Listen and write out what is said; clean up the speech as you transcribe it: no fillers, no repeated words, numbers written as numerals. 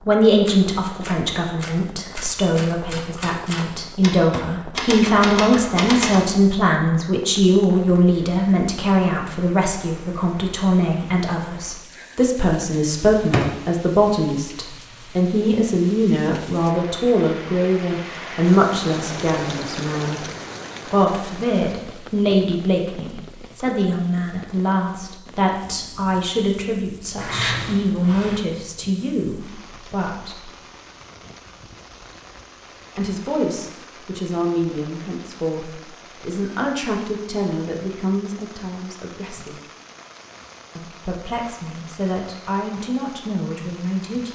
When the agent of the French government stole your papers that night in Dover, he found amongst them certain plans which you or your leader meant to carry out for the rescue of the Comte de Tournay and others. This person is spoken of as the botanist, and he is a leaner, rather taller, graver, and much less garrulous man. God forbid, Lady Blakeney, said the young man at the last, that I should attribute such evil motives to you, but... And his voice, which is our medium henceforth, is an unattractive tenor that becomes at times aggressive. Perplex me, so that I do not know which was my duty.